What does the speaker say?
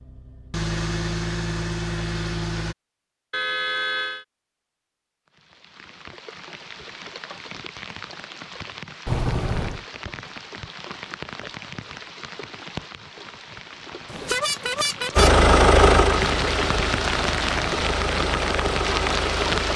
(no speech)